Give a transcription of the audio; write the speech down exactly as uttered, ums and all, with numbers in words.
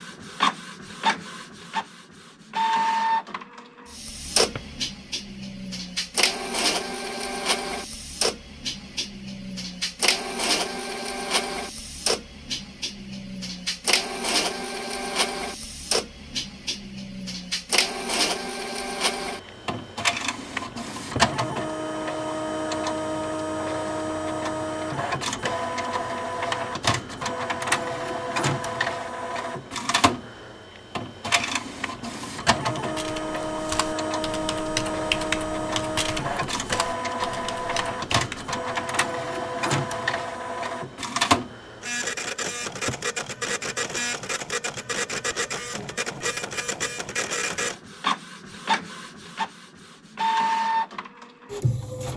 (no speech)